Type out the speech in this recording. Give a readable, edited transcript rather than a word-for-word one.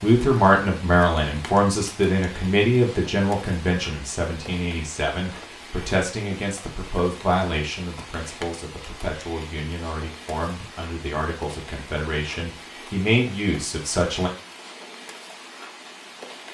Luther Martin of Maryland informs us that in a committee of the General Convention in 1787, protesting against the proposed violation of the principles of the perpetual union already formed under the Articles of Confederation, he made use of such